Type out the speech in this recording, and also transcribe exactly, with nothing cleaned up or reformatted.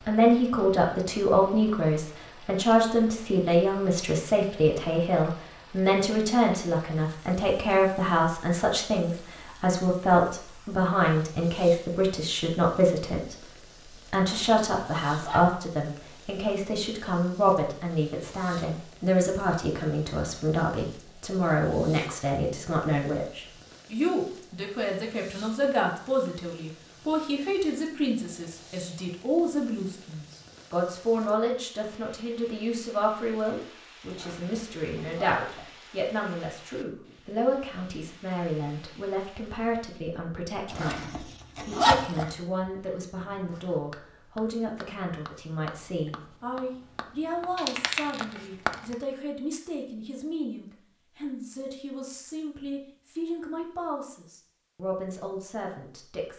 And then he called up the two old negroes, and charged them to see their young mistress safely at Hay Hill, and then to return to Luckenough and take care of the house and such things as were felt behind in case the British should not visit it, and to shut up the house after them in case they should come and rob it and leave it standing. There is a party coming to us from Derby, tomorrow or next day, it is not known which. You, declared the captain of the guard positively, for he hated the princesses as did all the Blueskins. God's foreknowledge doth not hinder the use of our free will, which is a mystery, no doubt, yet none the less true. The lower counties of Maryland were left comparatively unprotected. He took him to one that was behind the door, holding up the candle that he might see. I realized suddenly that I had mistaken his meaning, and that he was simply feeling my pulses. Robin's old servant, Dick